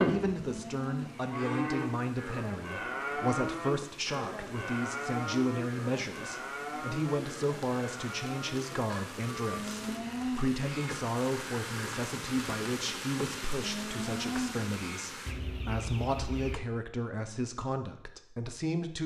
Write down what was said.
Even the stern, unrelenting mind of Henry was at first shocked with these sanguinary measures, and he went so far as to change his garb and dress, pretending sorrow for the necessity by which he was pushed to such extremities, as motley a character as his conduct, and seemed to